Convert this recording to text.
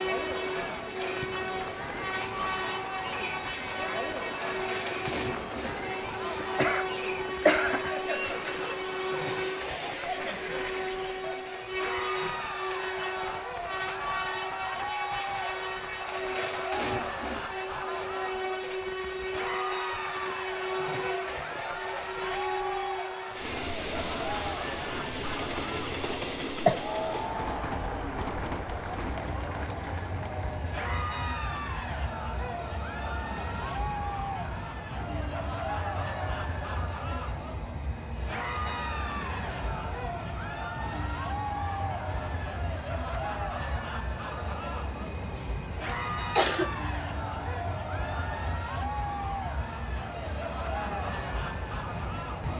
(no speech)